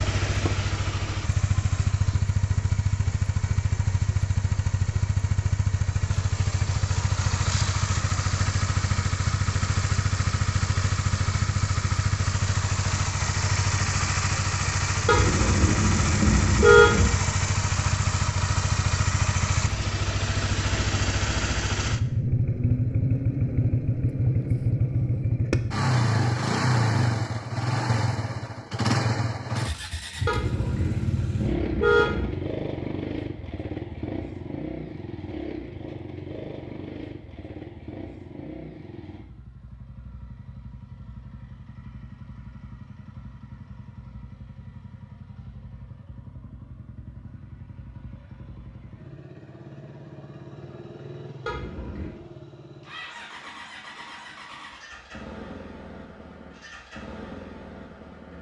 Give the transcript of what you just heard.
(no speech)